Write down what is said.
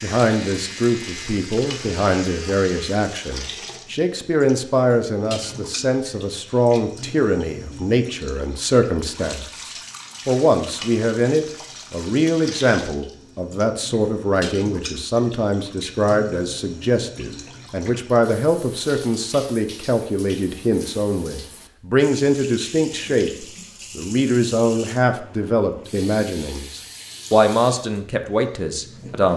Behind this group of people, behind their various actions, Shakespeare inspires in us the sense of a strong tyranny of nature and circumstance. For once, we have in it a real example of that sort of writing which is sometimes described as suggestive, and which, by the help of certain subtly calculated hints only, brings into distinct shape the reader's own half-developed imaginings. Why Marston kept waiters at